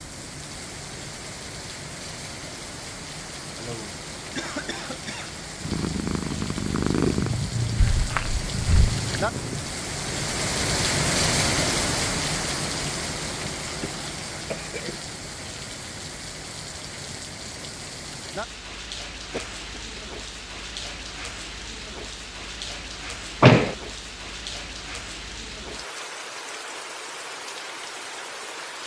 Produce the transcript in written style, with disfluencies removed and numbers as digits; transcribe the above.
(no speech)